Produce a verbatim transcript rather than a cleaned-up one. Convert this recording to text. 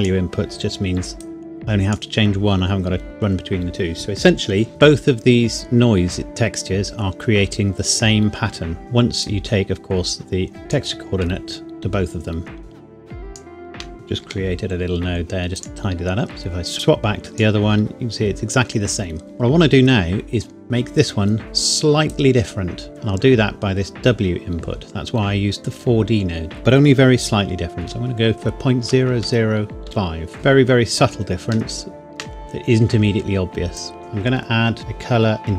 value inputs just means I only have to change one. I haven't got to run between the two. So essentially, both of these noise textures are creating the same pattern once you take, of course, the texture coordinate to both of them. Just created a little node there just to tidy that up. So if I swap back to the other one, you can see it's exactly the same. What I want to do now is make this one slightly different, and I'll do that by this W input. That's why I used the four D node, but only very slightly different. So I'm going to go for zero point zero zero five. Very, very subtle difference that isn't immediately obvious. I'm going to add a color in